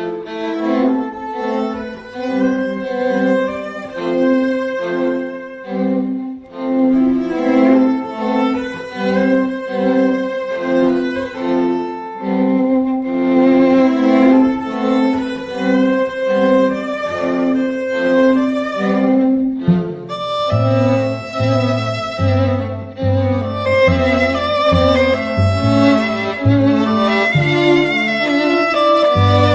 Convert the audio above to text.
(no speech)